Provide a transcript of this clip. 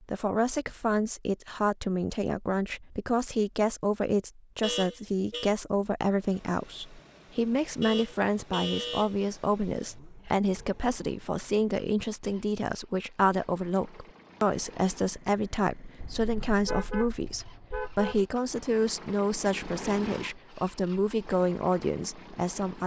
The thoracic finds it hard to maintain a grudge because he gets over it just as he gets over everything else. He makes many friends by his obvious openness and his capacity for seeing the interesting details which others overlook. He enjoys, as does every type, certain kinds of movies, but he constitutes no such percentage of the movie-going audience as some others.